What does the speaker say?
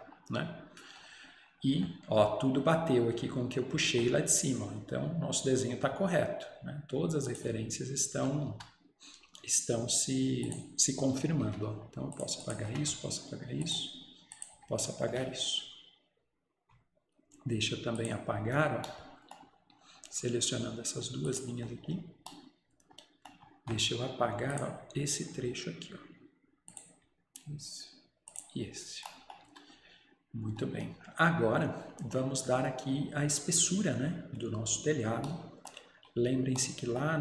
né? E, ó, tudo bateu aqui com o que eu puxei lá de cima. Ó. Então, nosso desenho está correto, né? Todas as referências estão se confirmando. Ó. Então, eu posso apagar isso, posso apagar isso, posso apagar isso. Deixa eu também apagar, ó, selecionando essas duas linhas aqui. Deixa eu apagar, ó, esse trecho aqui. Ó. Esse e esse. Muito bem. Agora, vamos dar aqui a espessura, né, do nosso telhado. Lembrem-se que lá